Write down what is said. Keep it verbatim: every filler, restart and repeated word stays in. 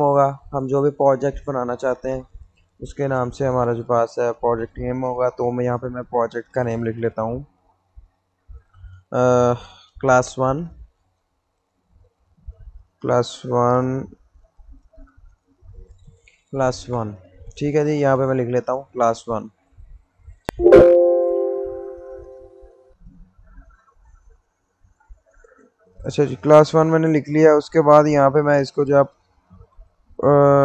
होगा, हम जो भी प्रोजेक्ट बनाना चाहते हैं उसके नाम से हमारा जो पास है प्रोजेक्ट नेम होगा। तो मैं यहाँ पे मैं प्रोजेक्ट का नेम लिख लेता हूँ class one class one class one ठीक है जी। यहाँ पे मैं लिख लेता हूँ क्लास वन। अच्छा जी, क्लास वन मैंने लिख लिया। उसके बाद यहाँ पे मैं इसको जब